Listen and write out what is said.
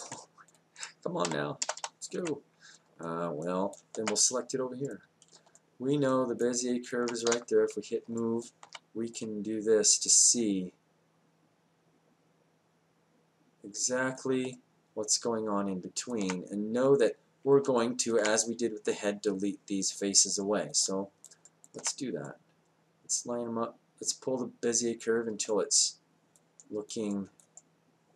Come on now, let's go. Well, then we'll select it over here. We know the Bezier curve is right there. If we hit move, we can do this to see exactly what's going on in between, and know that we're going to, as we did with the head, delete these faces away. So let's do that. Let's line them up. Let's pull the Bezier curve until it's looking